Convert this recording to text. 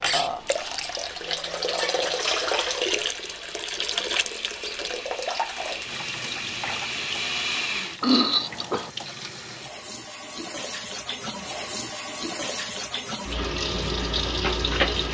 (no speech)